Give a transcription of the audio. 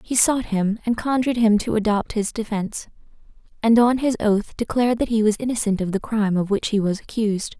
he sought him and conjured him to adopt his defense, and on his oath declared that he was innocent of the crime of which he was accused.